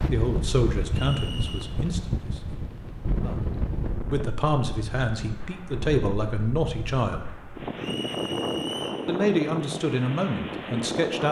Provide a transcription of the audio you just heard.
The old soldier's countenance was instantly seen. With the palms of his hands he beat the table like a naughty child. The lady understood in a moment and sketched out